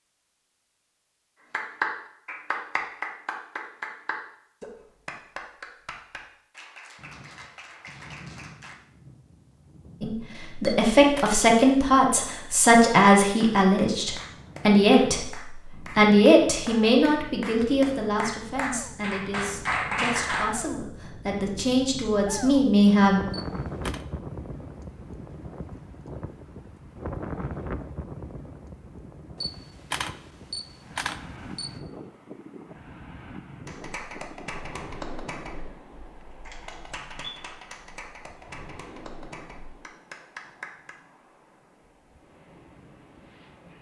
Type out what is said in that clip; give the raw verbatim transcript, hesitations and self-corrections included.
The effect of second thoughts, such as he alleged. And yet, and yet he may not be guilty of the last offense, and it is just possible that the change towards me may have